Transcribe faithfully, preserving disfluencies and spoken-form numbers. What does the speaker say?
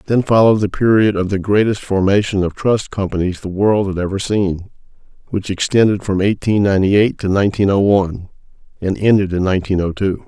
Then followed the period of the greatest formation of trust companies the world had ever seen, which extended from eighteen ninety-eight to nineteen oh one and ended in nineteen oh two.